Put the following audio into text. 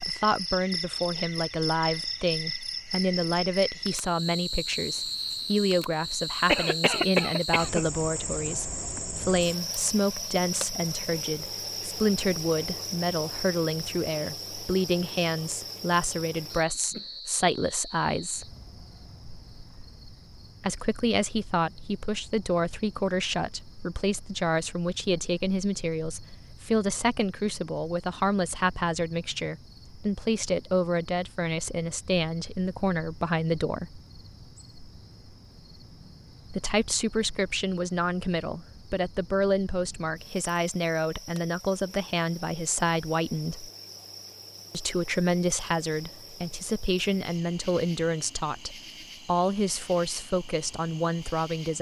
The thought burned before him like a live thing, and in the light of it he saw many pictures, heliographs of happenings in and about the laboratories. Flame, smoke dense and turgid, splintered wood, metal hurtling through air, bleeding hands, lacerated breasts, sightless eyes. As quickly as he thought, he pushed the door 3/4 shut, replaced the jars from which he had taken his materials, filled a second crucible with a harmless haphazard mixture, and placed it over a dead furnace in a stand in the corner behind the door. The typed superscription was non-committal, but at the Berlin postmark his eyes narrowed and the knuckles of the hand by his side whitened. To a tremendous hazard, anticipation and mental endurance taut, all his force focused on one throbbing desire.